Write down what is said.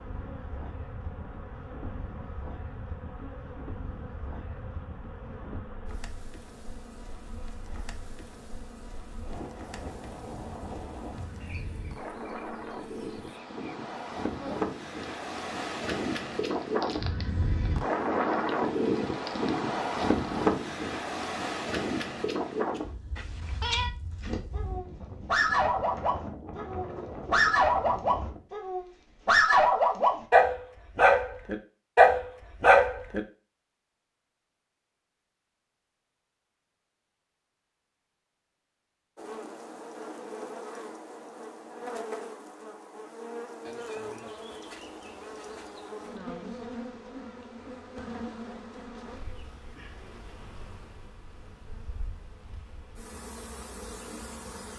(no speech)